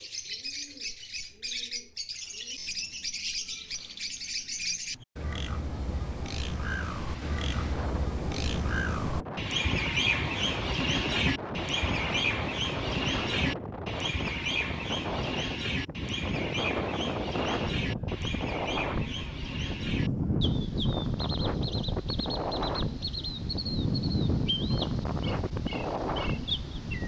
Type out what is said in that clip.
(no speech)